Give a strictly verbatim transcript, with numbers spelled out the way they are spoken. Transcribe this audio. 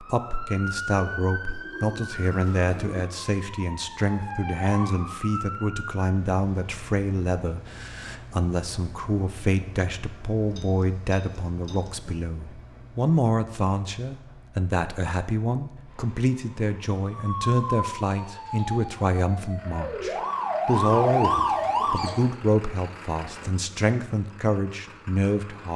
Up came the stout rope, knotted here and there to add safety and strength to the hands and feet that were to climb down that frail ladder, unless some cruel fate dashed the poor boy dead upon the rocks below. One more adventure, and that a happy one, completed their joy and turned their flight into a triumphant march. It was all over, but the good rope held fast, and strength and courage nerved hard.